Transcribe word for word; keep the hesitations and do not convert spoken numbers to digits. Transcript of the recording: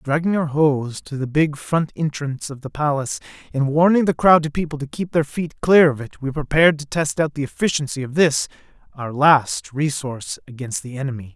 dragging her hose to the big front entrance of the palace and warning the crowd of people to keep their feet clear of it, we prepared to test out the efficiency of this, our last resource against the enemy.